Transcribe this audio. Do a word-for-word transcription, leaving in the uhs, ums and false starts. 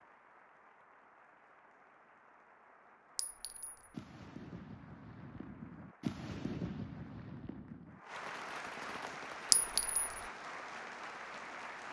(no speech)